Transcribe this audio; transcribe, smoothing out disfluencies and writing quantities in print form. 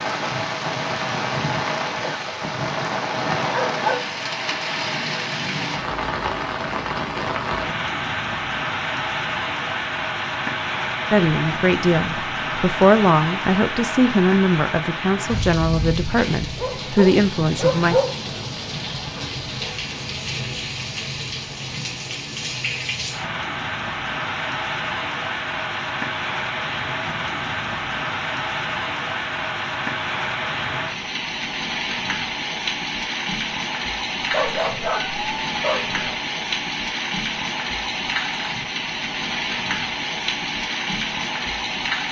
studying a great deal. Before long, I hope to see him a member of the Council General of the Department, through the influence of my...